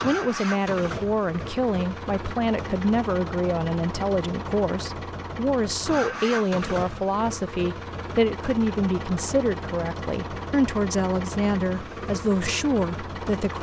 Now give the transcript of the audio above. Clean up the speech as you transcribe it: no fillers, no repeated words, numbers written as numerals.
When it was a matter of war and killing, my planet could never agree on an intelligent course. War is so alien to our philosophy that it couldn't even be considered correctly. Turned towards Alexander as though sure that the